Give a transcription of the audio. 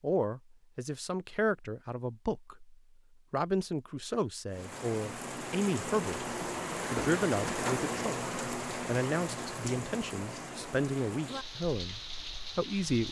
or as if some character out of a book. Robinson Crusoe said, or Amy Herbert, had driven up with a truck and announced the intention of spending a week telling how easy it